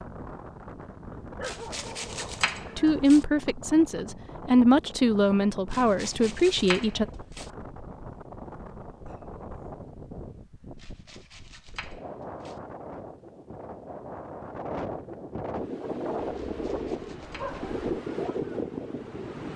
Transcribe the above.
Two imperfect senses, and much too low mental powers to appreciate each other.